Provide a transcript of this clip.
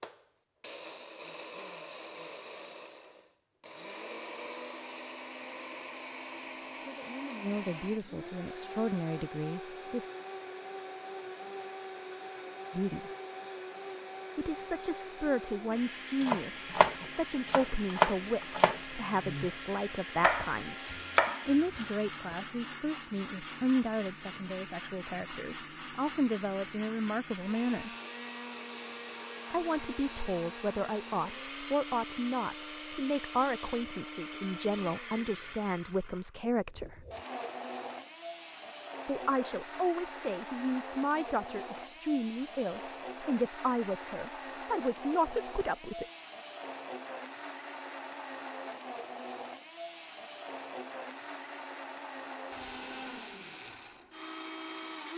Meals are beautiful to an extraordinary degree with beauty. It is such a spur to one's genius, such an opening for wit, to have a dislike of that kind. In this great class, we first meet with undoubted secondary sexual characters, often developed in a remarkable manner. I want to be told whether I ought or ought not to make our acquaintances in general understand Wickham's character. For I shall always say he used my daughter extremely ill, and if I was her, I would not have put up with it.